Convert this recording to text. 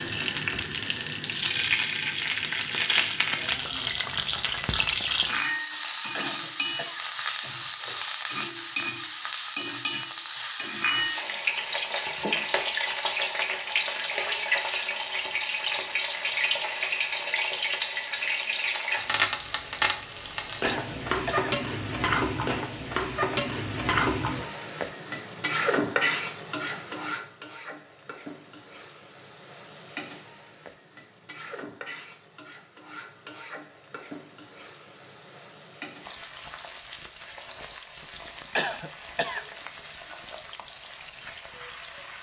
(no speech)